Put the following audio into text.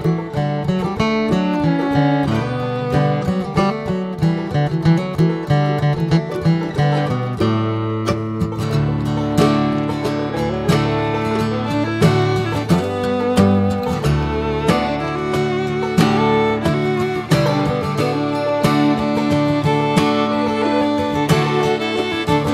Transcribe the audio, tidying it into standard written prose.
(no speech)